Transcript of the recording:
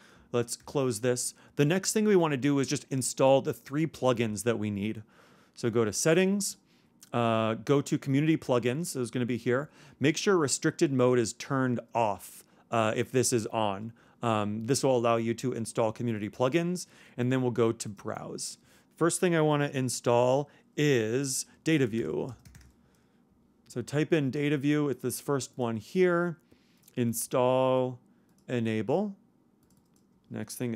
Let's close this. The next thing we want to do is just install the 3 plugins that we need. So go to Settings, go to Community Plugins. So it's going to be here. Make sure Restricted Mode is turned off if this is on. This will allow you to install community plugins, and then we'll go to Browse. First thing I want to install is DataView. So type in DataView. It's this first one here. Install, enable. Next thing